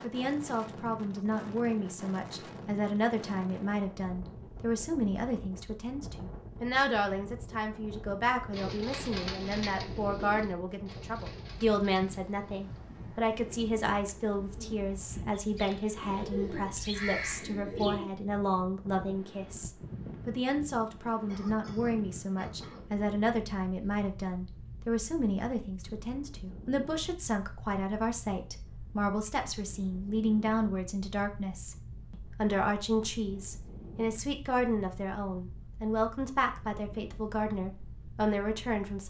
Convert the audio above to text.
But the unsolved problem did not worry me so much as at another time it might have done. There were so many other things to attend to. And now, darlings, it's time for you to go back or they'll be missing you, and then that poor gardener will get into trouble. The old man said nothing, but I could see his eyes filled with tears as he bent his head and pressed his lips to her forehead in a long, loving kiss. But the unsolved problem did not worry me so much as at another time it might have done. There were so many other things to attend to. When the bush had sunk quite out of our sight, marble steps were seen, leading downwards into darkness, under arching trees, in a sweet garden of their own, and welcomed back by their faithful gardener on their return from